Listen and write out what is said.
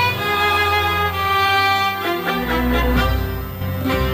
(no speech)